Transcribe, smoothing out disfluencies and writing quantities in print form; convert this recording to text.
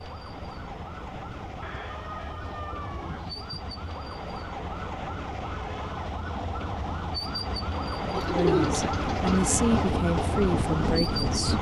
Please, and the sea became free from breakers.